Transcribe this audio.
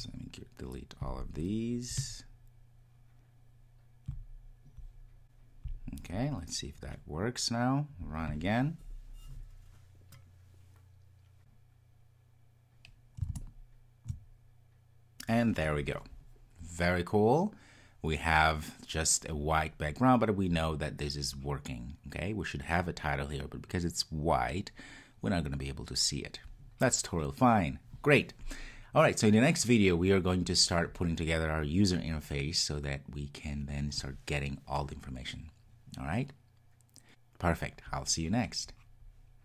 Let me delete all of these. Okay, let's see if that works now. Run again. And there we go. Very cool. We have just a white background, but we know that this is working. Okay, we should have a title here, but because it's white, we're not going to be able to see it. That's totally fine. Great. All right, so in the next video, we are going to start putting together our user interface so that we can then start getting all the information. All right? Perfect. I'll see you next.